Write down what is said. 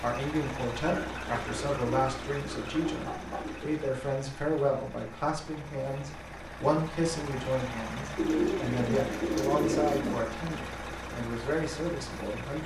Our Indian quartet, after several last drinks of chicha, bade their friends farewell by clasping hands, one kissing between hands, and then yet alongside for a tender, and was very serviceable